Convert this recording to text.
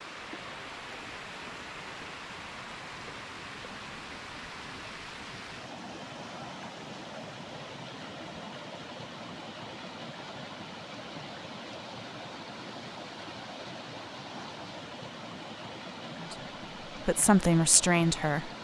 But something restrained her.